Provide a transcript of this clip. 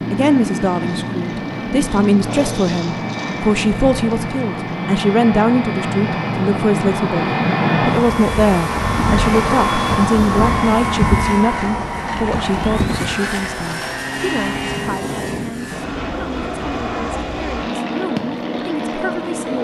Again Mrs. Darling screamed, this time in distress for him, for she thought he was killed, and she ran down into the street to look for his little body. But it was not there. As she looked up, and in the black night she could see nothing but what she thought was a shooting star. Peter, cried Patty. I think it's perfectly smooth.